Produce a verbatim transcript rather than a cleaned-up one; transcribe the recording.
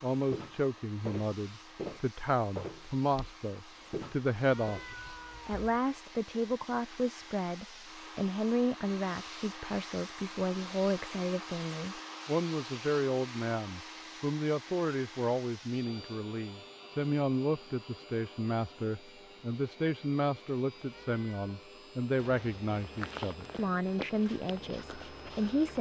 Almost choking, he muttered. To town, to Moscow, to the head office. At last the tablecloth was spread, and Henry unwrapped his parcels before the whole excited family. One was a very old man, whom the authorities were always meaning to relieve. Semyon looked at the station master, and the station master looked at Semyon, and they recognized each other. Lawn and trimmed the edges, and he said,